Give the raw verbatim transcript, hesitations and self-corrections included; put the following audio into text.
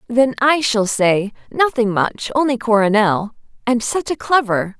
Then I shall say, nothing much, only Coronel, and such a clever.